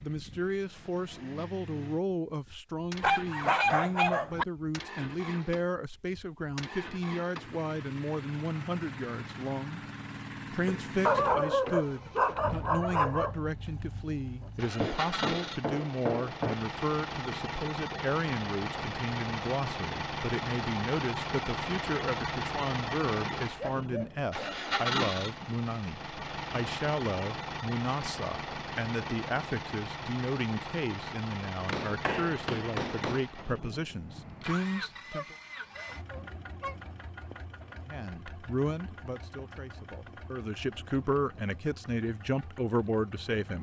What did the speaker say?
The mysterious force leveled a row of strong trees, tearing them up by the roots and leaving bare a space of ground 15 yards wide and more than 100 yards long. Transfixed, I stood, not knowing in what direction to flee. It is impossible to do more than refer to the supposed Aryan roots contained in the glossary, but it may be noticed that the future of the Quechuan verb is formed in f, I love, munani, I shall love, munasa, and that the affixes denoting case in the noun are curiously like the Greek prepositions. Tombs, temples, hand, ruined but still traceable. The ship's cooper and a Kits native jumped overboard to save him.